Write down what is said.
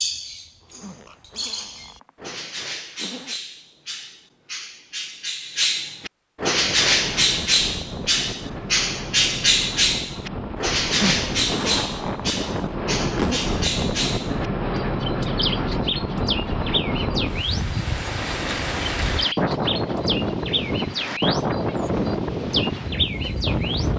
(no speech)